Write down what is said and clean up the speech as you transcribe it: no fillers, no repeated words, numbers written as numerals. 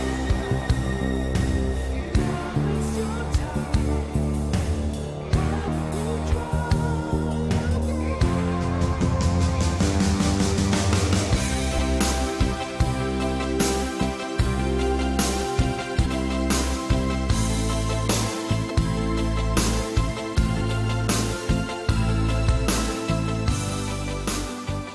(no speech)